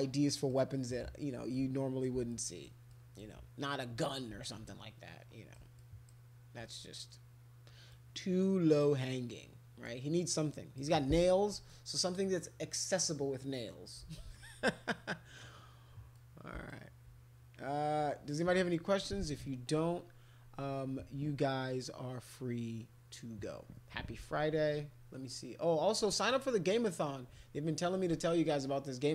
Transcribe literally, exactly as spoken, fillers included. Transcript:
ideas for weapons that, you know, you normally wouldn't see. You know, not a gun or something like that, you know. That's just too low hanging, right? He needs something. He's got nails, so something that's accessible with nails. All right. Uh, does anybody have any questions? If you don't, um, you guys are free to go. Happy Friday. Let me see. Oh, also sign up for the Gameathon. They've been telling me to tell you guys about this game.